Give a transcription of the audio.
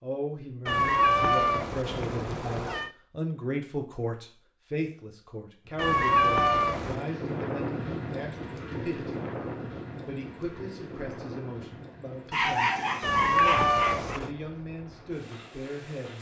Oh, he murmured as he left the threshold of the palace. Ungrateful court, faithless court, cowardly court, wise men lending no battery for cupidity. But he quickly suppressed his emotion, bowed to pass, and left, where the young man stood with bare head and